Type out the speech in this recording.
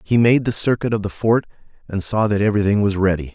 He made the circuit of the fort and saw that everything was ready.